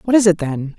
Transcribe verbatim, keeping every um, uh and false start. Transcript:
What is it then?